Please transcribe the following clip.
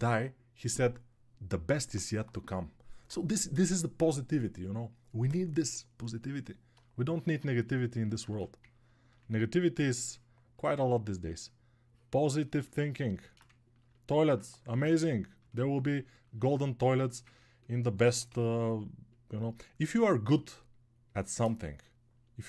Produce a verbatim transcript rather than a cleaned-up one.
die, he said, the best is yet to come. So this, this is the positivity, you know. We need this positivity. We don't need negativity in this world. Negativity is quite a lot these days. Positive thinking. Toilets, amazing. There will be golden toilets in the best, uh, you know. If you are good at something, if